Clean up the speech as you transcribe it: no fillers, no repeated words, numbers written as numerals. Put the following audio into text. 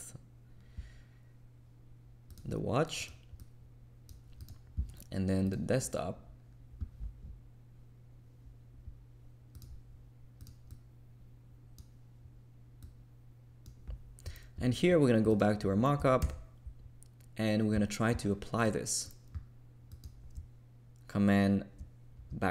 the watch, and then the desktop. And here we're going to go back to our mockup and we're going to try to apply this. Command